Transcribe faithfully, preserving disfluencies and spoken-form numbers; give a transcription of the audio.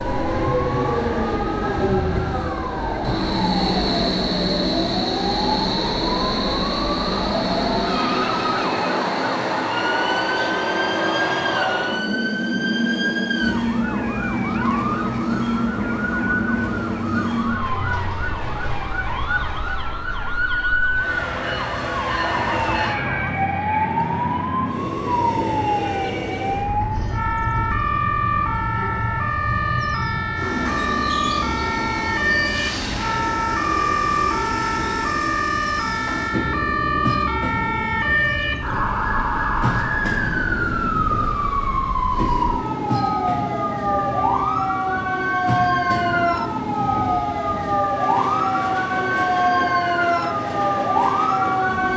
(no speech)